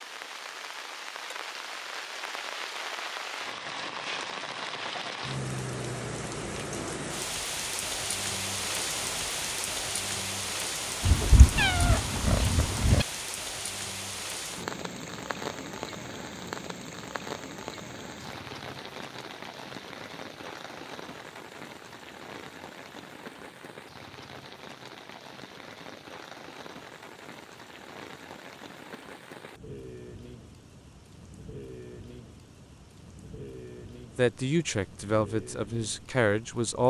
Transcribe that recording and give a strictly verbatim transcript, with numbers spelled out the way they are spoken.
That the Utrecht velvet of his carriage was all